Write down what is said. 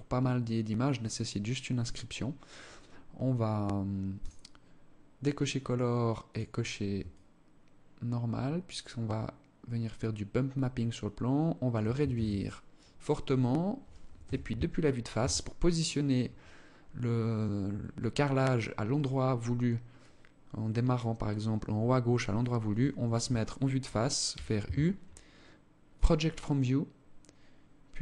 pas mal d'images nécessitent juste une inscription. On va décocher color et cocher normal, puisqu'on va venir faire du bump mapping sur le plan. On va le réduire fortement, et puis depuis la vue de face, pour positionner le carrelage à l'endroit voulu, en démarrant par exemple en haut à gauche à l'endroit voulu, on va se mettre en vue de face, faire U, Project from View,